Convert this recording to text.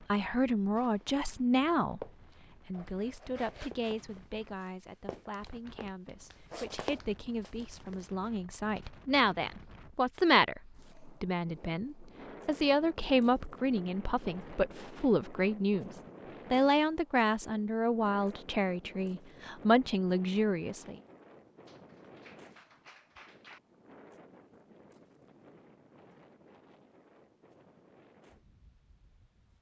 I heard him roar just now!" And Billy stood up to gaze with big eyes at the flapping canvas which hid the king of beasts from his longing sight. "Now then, what's the matter?" demanded Ben, as the other came up grinning and puffing, but full of great news. They lay on the grass under a wild cherry tree, munching luxuriously.